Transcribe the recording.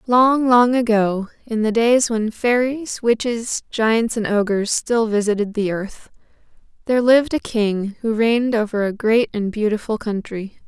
Long, long ago, in the days when fairies, witches, giants, and ogres still visited the earth, there lived a king who reigned over a great and beautiful country.